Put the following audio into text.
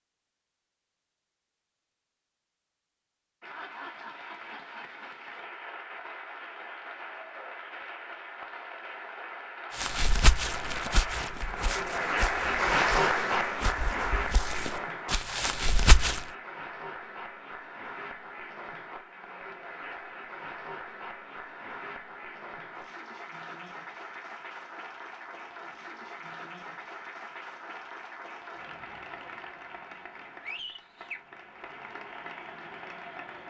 (no speech)